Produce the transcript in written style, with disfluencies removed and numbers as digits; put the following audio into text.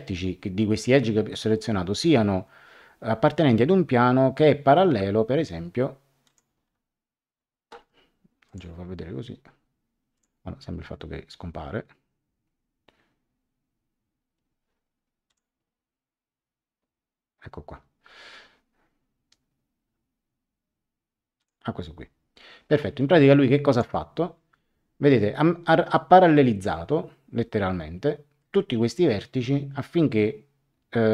di questi edge che ho selezionato siano appartenenti ad un piano che è parallelo, per esempio, oggi lo fa vedere così, allora, sembra il fatto che scompare, ecco qua, a questo qui. Perfetto, in pratica lui che cosa ha fatto? Vedete, ha parallelizzato letteralmente tutti questi vertici affinché